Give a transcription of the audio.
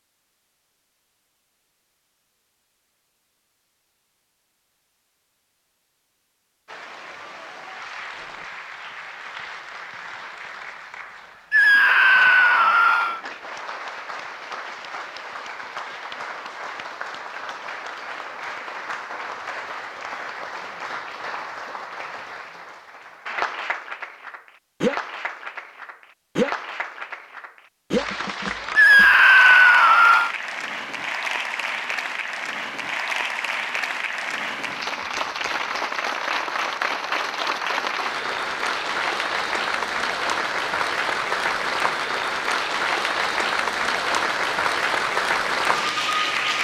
(no speech)